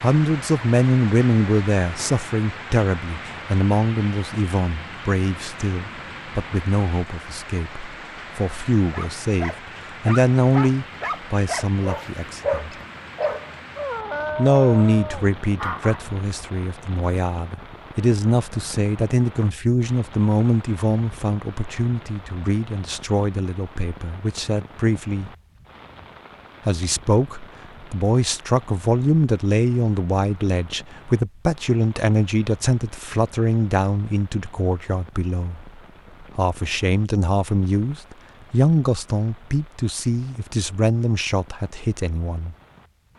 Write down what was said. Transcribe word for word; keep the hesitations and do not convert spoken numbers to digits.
Hundreds of men and women were there, suffering terribly, and among them was Yvonne, brave still, but with no hope of escape, for few were saved, and then only by some lucky accident. No need to repeat the dreadful history of the Noyade. It is enough to say that in the confusion of the moment Yvonne found opportunity to read and destroy the little paper, which said briefly. As he spoke, the boy struck a volume that lay on the wide ledge with a petulant energy that sent it fluttering down into the courtyard below. Half ashamed and half amused, young Gaston peeped to see if this random shot had hit anyone.